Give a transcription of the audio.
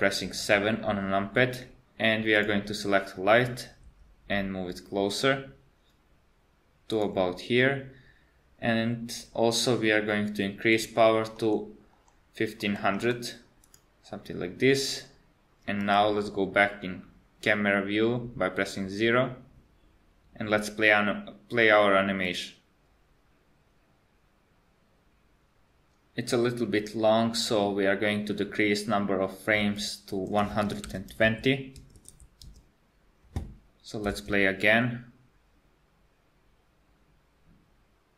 pressing 7 on a numpad, and we are going to select light and move it closer to about here. And also we are going to increase power to 1500, something like this. And now let's go back in camera view by pressing 0, and let's play our animation. It's a little bit long, so we are going to decrease number of frames to 120. So let's play again.